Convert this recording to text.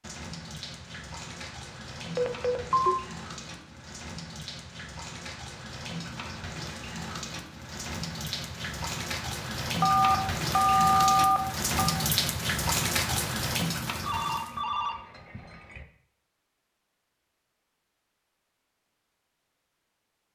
(no speech)